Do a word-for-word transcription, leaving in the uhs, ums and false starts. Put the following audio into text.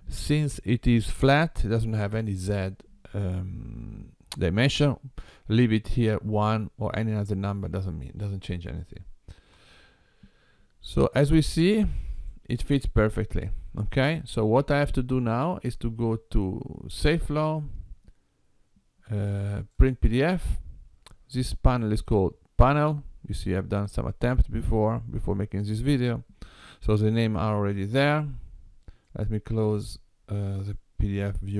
Since it is flat, it doesn't have any Z um, dimension, leave it here one or any other number, doesn't mean, doesn't change anything. So as we see, it fits perfectly. Okay, so what I have to do now is to go to Save Flow, uh, print P D F. This panel is called panel. You see I've done some attempts before before making this video, so the names are already there. Let me close uh, the P D F view